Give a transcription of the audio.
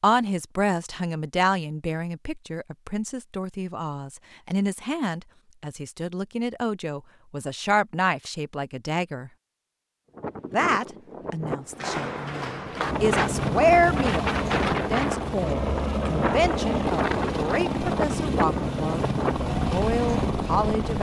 On his breast hung a medallion bearing a picture of Princess Dorothy of Oz, and in his hand, as he stood looking at Ojo, was a sharp knife shaped like a dagger. "That," announced the Shaggy Man, "is a square meal of dense corn, invention of the great Professor Rockefeller of the Royal College of